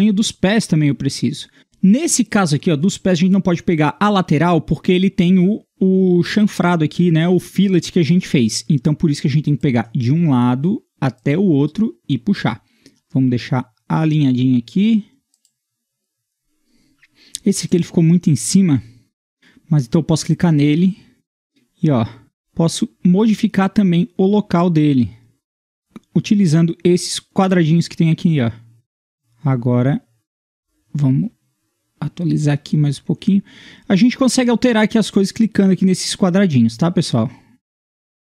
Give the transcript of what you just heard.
dos pés também eu preciso. Nesse caso aqui, ó, dos pés, a gente não pode pegar a lateral porque ele tem o chanfrado aqui, né, o fillet que a gente fez. Então, por isso que a gente tem que pegar de um lado até o outro e puxar. Vamos deixar alinhadinho aqui. Esse aqui ele ficou muito em cima, mas então eu posso clicar nele e, ó, posso modificar também o local dele, utilizando esses quadradinhos que tem aqui, ó. Agora, vamos atualizar aqui mais um pouquinho. A gente consegue alterar aqui as coisas clicando aqui nesses quadradinhos, tá, pessoal?